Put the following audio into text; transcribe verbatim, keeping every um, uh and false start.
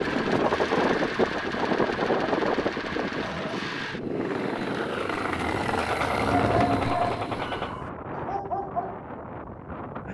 (no speech)